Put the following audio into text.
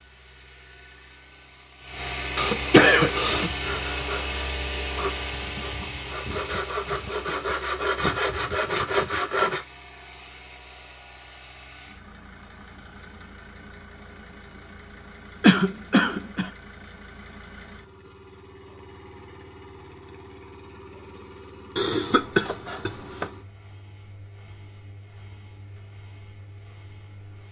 (no speech)